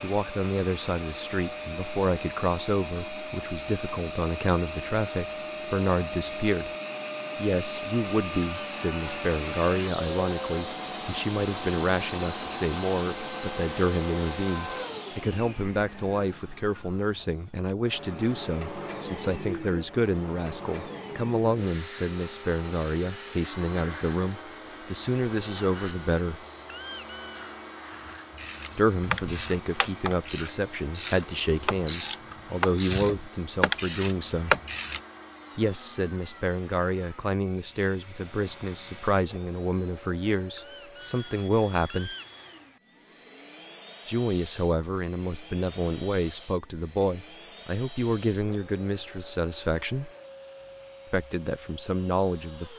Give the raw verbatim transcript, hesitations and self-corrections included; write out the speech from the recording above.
He walked on the other side of the street, and before I could cross over, which was difficult on account of the traffic, Bernard disappeared. "Yes, you would be," said Miss Berengaria ironically, and she might have been rash enough to say more, but that Durham intervened. "I could help him back to life with careful nursing, and I wish to do so, since I think there is good in the rascal." "Come along then," said Miss Berengaria, hastening out of the room. "The sooner this is over, the better." Durham, for the sake of keeping up the deception, had to shake hands, although he loathed himself for doing so. "Yes," said Miss Berengaria, climbing the stairs with a briskness surprising in a woman of her years, "something will happen." Julius, however, in a most benevolent way, spoke to the boy. "I hope you are giving your good mistress satisfaction?" I expected that from some knowledge of the